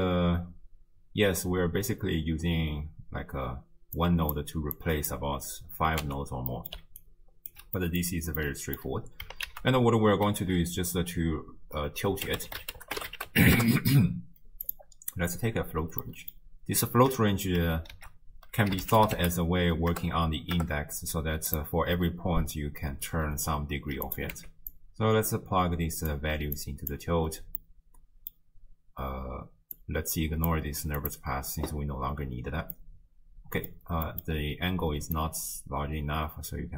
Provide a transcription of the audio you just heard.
yes, we're basically using like one node to replace about 5 nodes or more. But this is very straightforward. And what we're going to do is just to tilt it. Let's take a float range. This float range can be thought as a way of working on the index, so that for every point you can turn some degree of it. So let's plug these values into the tilt. Let's ignore this nervous path since we no longer need that. Okay, the angle is not large enough, so you can